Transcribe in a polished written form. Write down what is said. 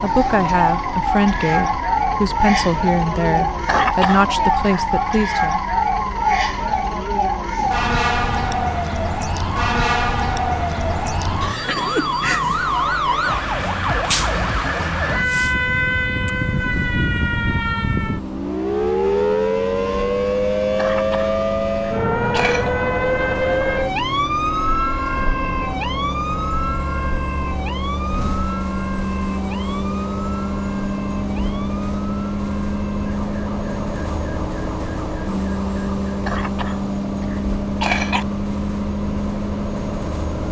A book I have, a friend gave, whose pencil here and there had notched the place that pleased him.